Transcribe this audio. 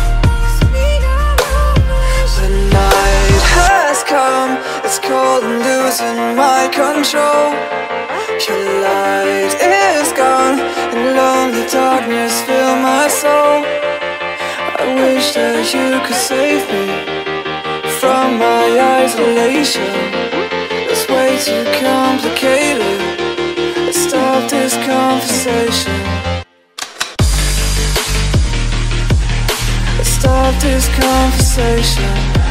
The night has come, it's cold and losing my control. Your light is gone, and lonely darkness fill my soul. I wish that you could save me from my isolation. It's way too complicated. Let's stop this conversation. Let's stop this conversation.